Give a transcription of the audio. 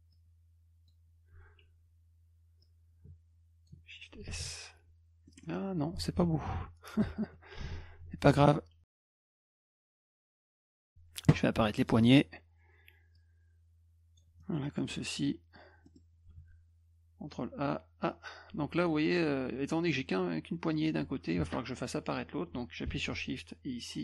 Shift S. Ah non, c'est pas beau. C'est pas grave. Je fais apparaître les poignets. Voilà, comme ceci. CTRL A. Ah, donc là, vous voyez, étant donné que j'ai qu'une poignée d'un côté, il va falloir que je fasse apparaître l'autre. Donc j'appuie sur Shift et ici,